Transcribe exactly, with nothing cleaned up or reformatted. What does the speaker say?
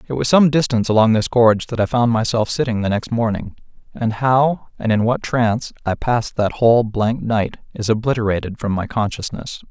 It was some distance along this gorge that I found myself sitting the next morning, and how and in what trance I passed that whole blank night is obliterated from my consciousness.